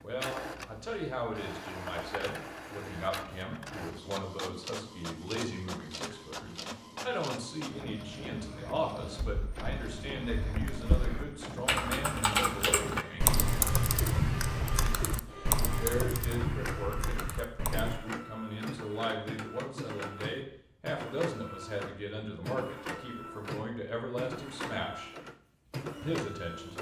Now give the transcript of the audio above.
Well, I'll tell you how it is, Jim, I said, looking up at him, who was one of those husky, lazy-moving six-footers. I don't see any chance in the office, but I understand they can use another good, strong man instead of a little gang. Bears did quick work and kept the cash route coming in so lively that one settling day, half a dozen of us had to get under the market to keep it from going to everlasting smash. His attention to